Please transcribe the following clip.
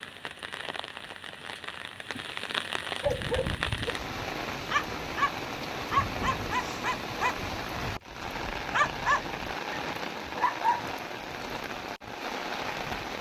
(no speech)